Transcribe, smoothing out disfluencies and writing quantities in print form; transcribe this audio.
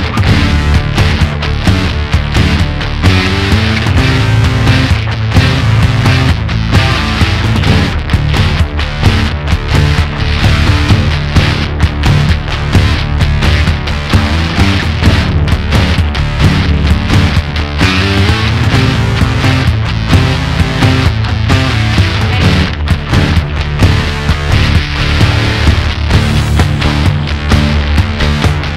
(no speech)